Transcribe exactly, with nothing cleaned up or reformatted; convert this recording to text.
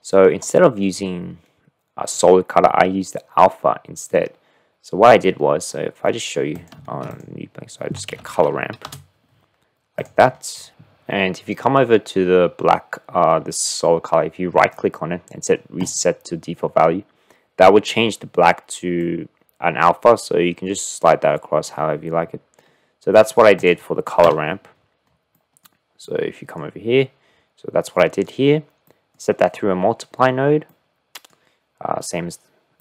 So instead of using a solid color, I used the alpha instead. So what I did was, so if I just show you on new blank, so I just get color ramp like that. And if you come over to the black, uh, this solid color, if you right click on it and set reset to default value, that would change the black to an alpha. So you can just slide that across however you like it. So that's what I did for the color ramp. So if you come over here, so that's what I did here. Set that through a multiply node, uh, same as